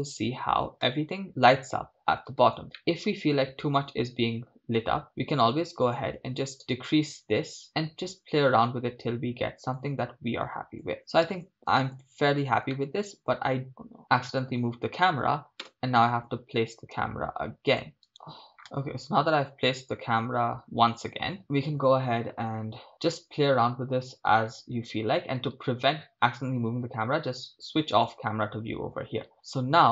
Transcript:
see how everything lights up at the bottom. If we feel like too much is being lit up, we can always go ahead and just decrease this and just play around with it till we get something that we are happy with. So I think I'm fairly happy with this, but I accidentally moved the camera and now I have to place the camera again. Okay, so now that I've placed the camera once again, we can go ahead and just play around with this as you feel like. And to prevent accidentally moving the camera, just switch off camera to view over here. So now